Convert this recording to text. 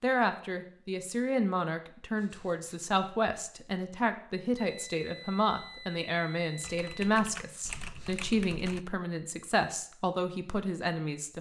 Thereafter, the Assyrian monarch turned towards the southwest and attacked the Hittite state of Hamath and the Aramaean state of Damascus, achieving any permanent success, although he put his enemies to